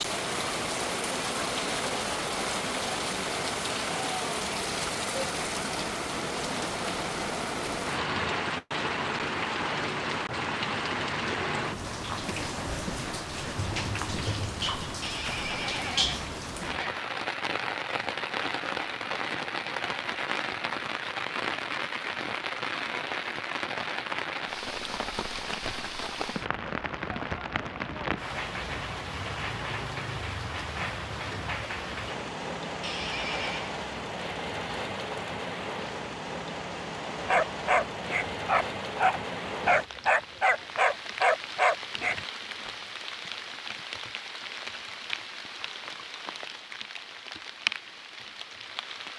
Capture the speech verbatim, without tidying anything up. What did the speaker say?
(no speech)